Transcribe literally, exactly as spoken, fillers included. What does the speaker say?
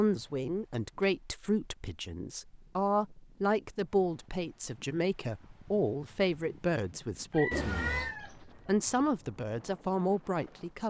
bronzewing and great fruit pigeons are, like the bald pates of Jamaica, all favourite birds with sportsmen. And some of the birds are far more brightly coloured.